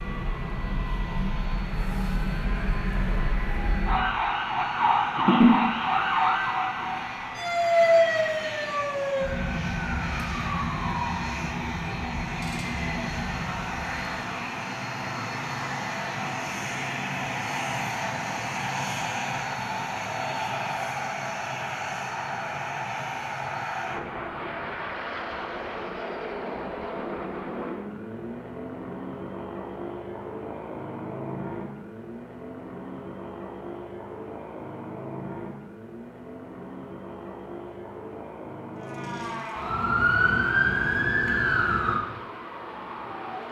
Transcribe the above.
(no speech)